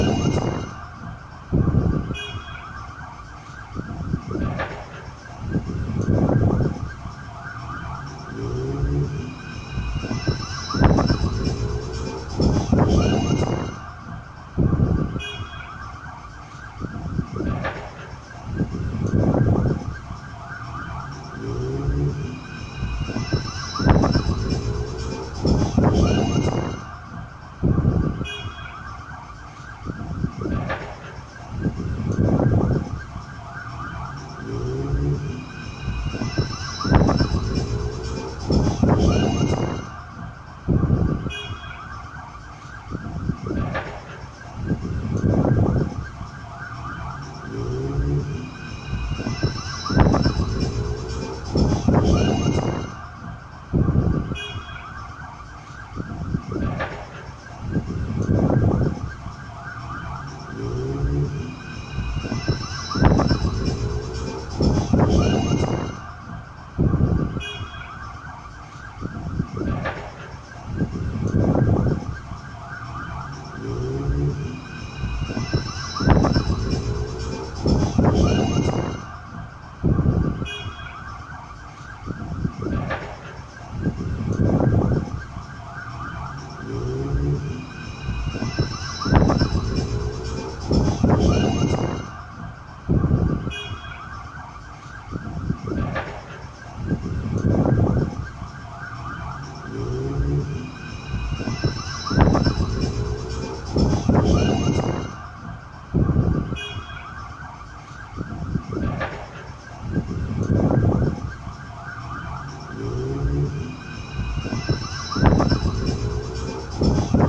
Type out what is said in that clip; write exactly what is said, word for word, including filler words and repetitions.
(no speech)